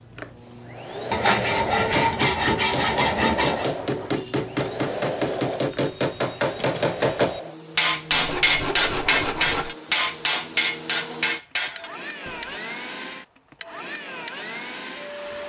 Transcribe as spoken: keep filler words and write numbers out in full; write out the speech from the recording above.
(no speech)